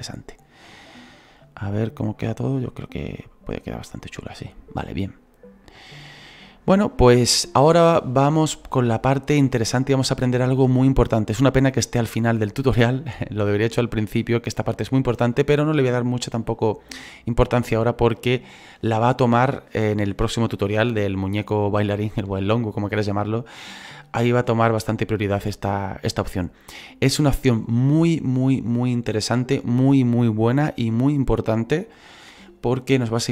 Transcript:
interesante. A ver cómo queda todo. Yo creo que puede quedar bastante chula, sí. Vale, bien. Bueno, pues ahora vamos con la parte interesante y vamos a aprender algo muy importante. Es una pena que esté al final del tutorial, lo debería hecho al principio, que esta parte es muy importante, pero no le voy a dar mucha tampoco importancia ahora porque la va a tomar en el próximo tutorial del muñeco bailarín, el bailongo, como quieras llamarlo. Ahí va a tomar bastante prioridad esta opción. Es una opción muy interesante, muy buena y muy importante porque nos va a